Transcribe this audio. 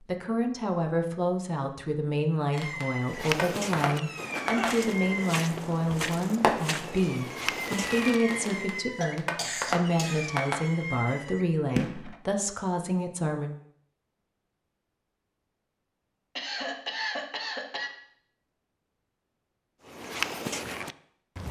The current, however, flows out through the mainline coil over the line and through the mainline coil 1FB, completing its circuit to Earth and magnetizing the bar of the relay, thus causing its armature.